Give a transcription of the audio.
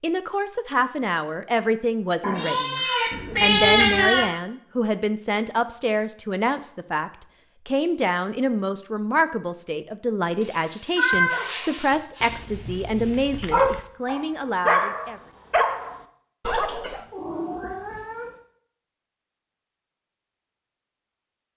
In the course of half an hour everything was in readiness, and then Marianne, who had been sent upstairs to announce the fact, came down in a most remarkable state of delighted agitation, suppressed ecstasy, and amazement, exclaiming aloud in every